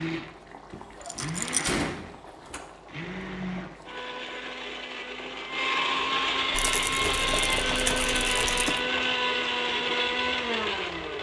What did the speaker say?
(no speech)